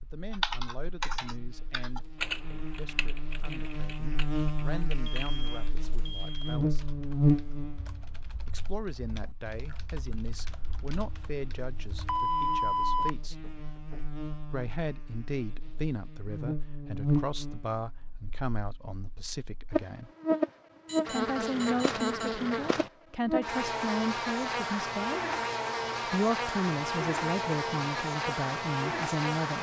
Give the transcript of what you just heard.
But the men unloaded the canoes and, in desperate undertaking, ran them down the rapids with light ballast. Explorers in that day, as in this, were not fair judges of each other's feats. Ray had, indeed, been up the river and had crossed the bar and come out on the Pacific again. Can't I say no to Mr. Kimball? Can't I trust my own courage with Miss Bell? York Terminus was as likely a corner to look about in as any other.